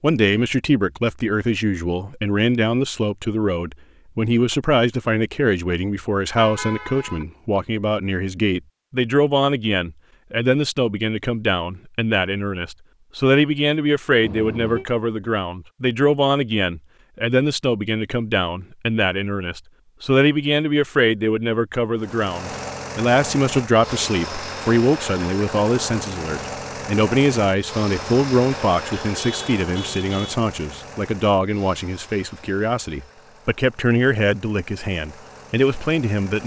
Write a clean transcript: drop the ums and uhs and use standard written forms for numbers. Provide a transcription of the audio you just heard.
One day, Mr. Tebrick left the earth as usual and ran down the slope to the road when he was surprised to find a carriage waiting before his house and a coachman walking about near his gate. They drove on again, and then the snow began to come down, and that in earnest, so that he began to be afraid they would never cover the ground. They drove on again, and then the snow began to come down, and that in earnest, so that he began to be afraid they would never cover the ground. At last he must have dropped asleep, for he woke suddenly with all his senses alert, and opening his eyes found a full-grown fox within 6 feet of him sitting on its haunches, like a dog and watching his face with curiosity, but kept turning her head to lick his hand, and it was plain to him that